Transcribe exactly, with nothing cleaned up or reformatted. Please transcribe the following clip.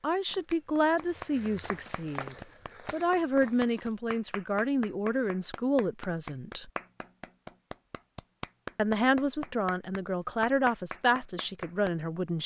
I should be glad to see you succeed, but I have heard many complaints regarding the order in school at present." And the hand was withdrawn, and the girl clattered off as fast as she could run in her wooden shoes.